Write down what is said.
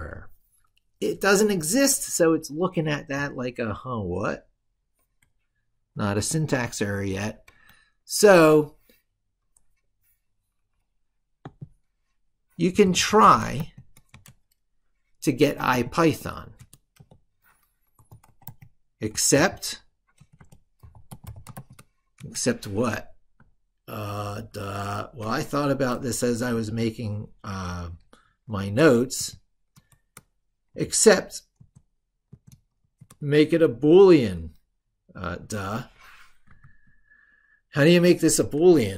It doesn't exist, so it's looking at that like, what? Not a syntax error yet. So you can try to get IPython, except what? Well, I thought about this as I was making my notes. Except make it a Boolean. How do you make this a Boolean?